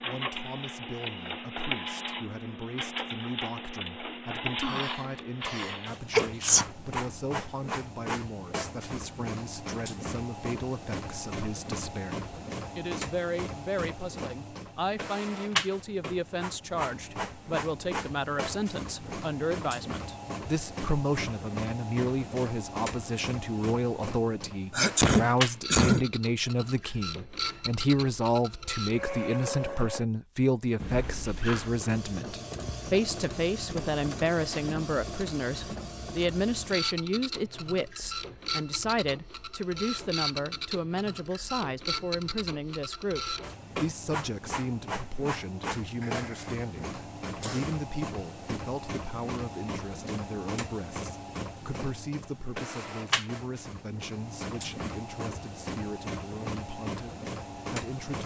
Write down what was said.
One Thomas Bilney, a priest who had embraced the new doctrine, had been terrified into an abjuration, but was so haunted by remorse that his friends dreaded some fatal effects of his despair. It is very, very puzzling. I find you guilty of the offense charged, but will take the matter of sentence under advisement. This promotion of a man merely for his opposition to royal authority aroused the indignation of the king, and he resolved to make the innocent person feel the effects of his resentment. Face to face with that embarrassing number of prisoners, the administration used its wits and decided to reduce the number to a manageable size before imprisoning this group. These subjects seemed proportioned to human understanding, and even the people, who felt the power of interest in their own breasts, could perceive the purpose of those numerous inventions which the interested spirit of the Roman pontiff had introduced